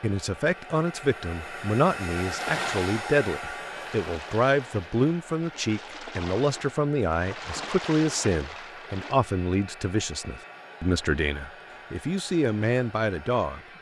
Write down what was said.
In its effect on its victim, monotony is actually deadly. It will drive the bloom from the cheek and the luster from the eye as quickly as sin, and often leads to viciousness. Mr. Dana, if you see a man bite a dog,